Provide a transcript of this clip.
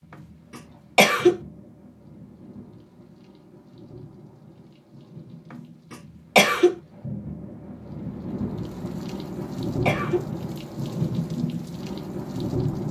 (no speech)